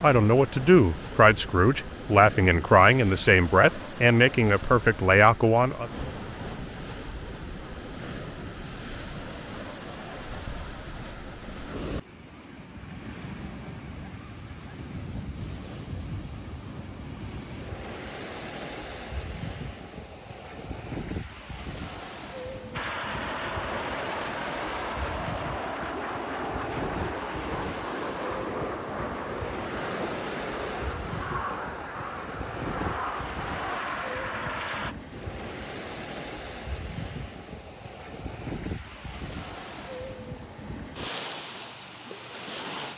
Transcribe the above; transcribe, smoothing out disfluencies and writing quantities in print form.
"I don't know what to do," cried Scrooge, laughing and crying in the same breath, and making a perfect Laocoon.